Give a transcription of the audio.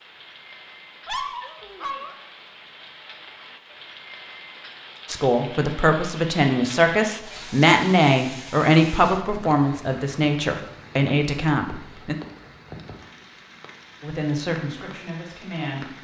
School for the purpose of attending a circus, matinee, or any public performance of this nature, an aide-de-camp. Within the circumscription of his command,